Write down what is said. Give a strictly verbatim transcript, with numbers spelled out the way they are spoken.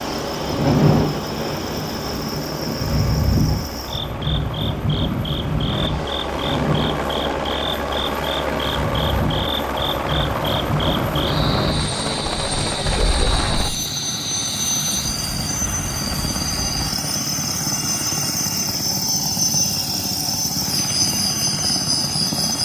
(no speech)